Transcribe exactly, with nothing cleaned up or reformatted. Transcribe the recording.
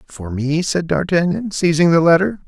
"For me?" said D'Artagnan, seizing the letter.